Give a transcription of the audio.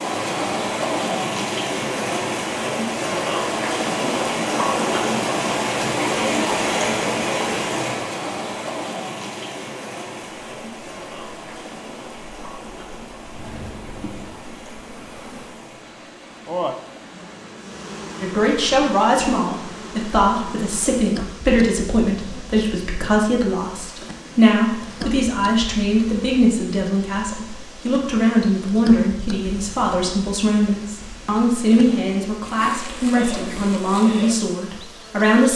A great shout rise from all, and thought with a sickening, bitter disappointment that it was because he had lost. Now, with his eyes trained to the bigness of Devlin Castle, he looked around him with wonder and pity at his father's simple surroundings. Long, sinewy hands were clasped and rested upon the long wooden sword. Around the